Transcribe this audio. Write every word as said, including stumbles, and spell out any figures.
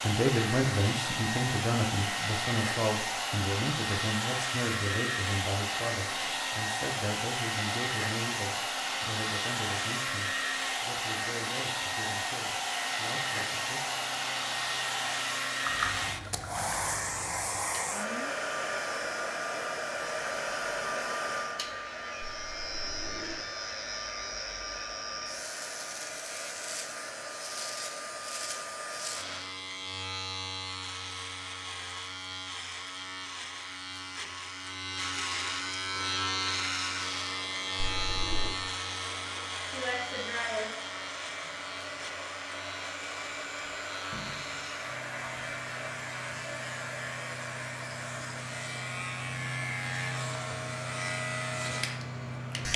When David went thence, he came to Jonathan, the son of Saul, and he lamented to him what snares were laid for him by his father, and said that though he had endured his no evil, they had offended against him, that he was very loath to give him killed. He also had to kill.